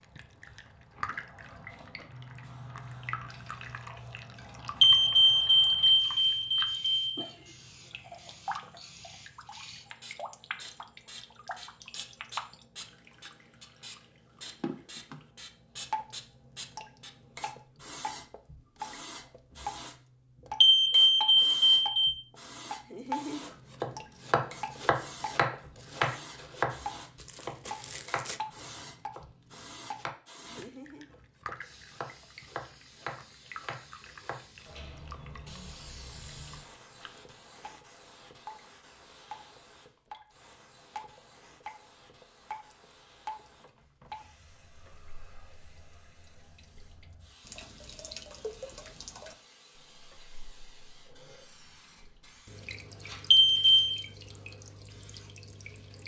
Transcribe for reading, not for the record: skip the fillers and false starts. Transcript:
(no speech)